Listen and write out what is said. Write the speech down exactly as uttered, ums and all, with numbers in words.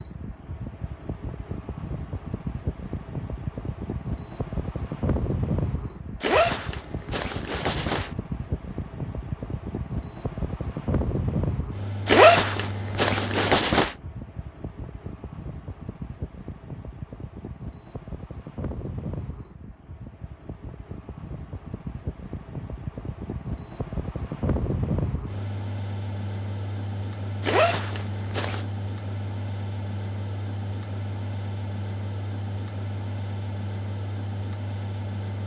(no speech)